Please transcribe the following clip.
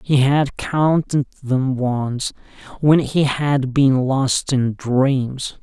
He had counted them once, when he had been lost in dreams.